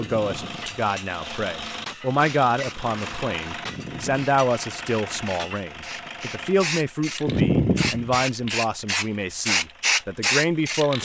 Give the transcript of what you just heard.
Goest, God now pray. O my God, upon the plain, send thou us a still small rain, that the fields may fruitful be, and vines in blossoms we may see, that the grain be full and